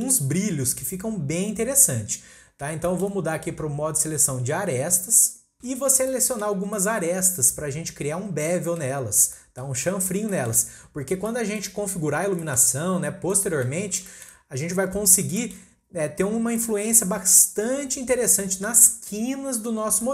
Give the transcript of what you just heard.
uns brilhos que ficam bem interessantes. Tá? Então eu vou mudar aqui para o modo seleção de arestas e vou selecionar algumas arestas para a gente criar um bevel nelas, tá? Um chanfrinho nelas, porque quando a gente configurar a iluminação, né, posteriormente, a gente vai conseguir ter uma influência bastante interessante nas quinas do nosso modelo.